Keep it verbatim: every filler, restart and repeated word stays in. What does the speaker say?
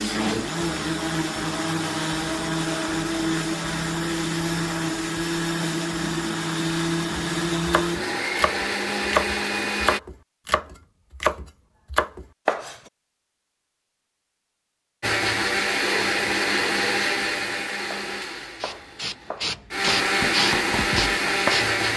(no speech)